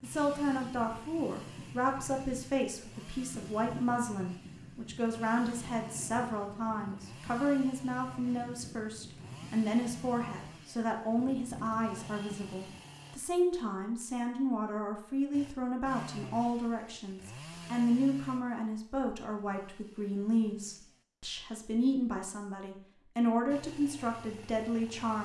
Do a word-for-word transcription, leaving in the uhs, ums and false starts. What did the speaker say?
The Sultan of Darfur wraps up his face with a piece of white muslin, which goes round his head several times, covering his mouth and nose first, and then his forehead, so that only his eyes are visible. At the same time, sand and water are freely thrown about in all directions, and the newcomer and his boat are wiped with green leaves, which has been eaten by somebody in order to construct a deadly charm